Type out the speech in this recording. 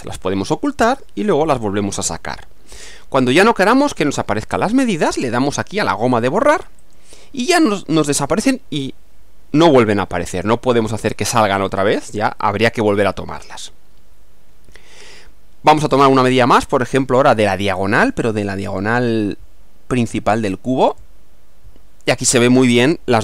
Las podemos ocultar y luego las volvemos a sacar. Cuando ya no queramos que nos aparezcan las medidas, le damos aquí a la goma de borrar y ya nos desaparecen y no vuelven a aparecer. No podemos hacer que salgan otra vez, ya habría que volver a tomarlas. Vamos a tomar una medida más, por ejemplo ahora de la diagonal, pero de la diagonal principal del cubo. Y aquí se ve muy bien las